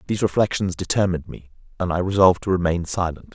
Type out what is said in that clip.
These reflections determined me, and I resolved to remain silent.